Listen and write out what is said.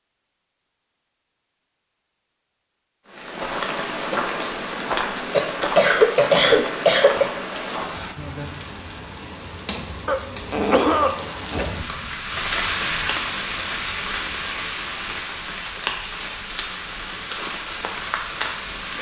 (no speech)